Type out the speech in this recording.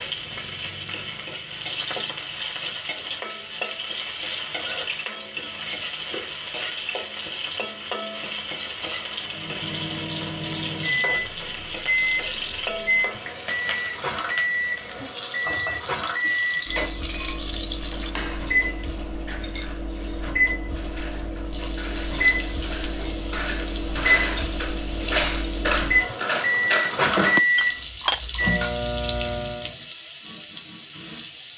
(no speech)